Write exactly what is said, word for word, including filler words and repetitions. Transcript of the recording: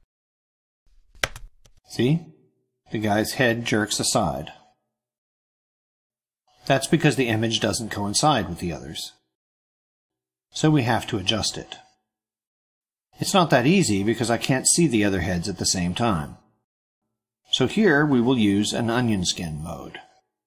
See? The guy's head jerks aside. That's because the image doesn't coincide with the others. So we have to adjust it. It's not that easy because I can't see the other heads at the same time. So here we will use an onion skin mode.